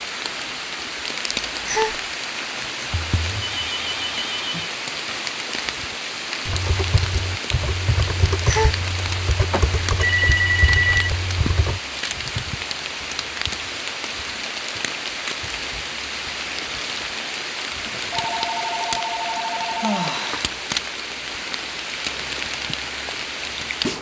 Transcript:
(no speech)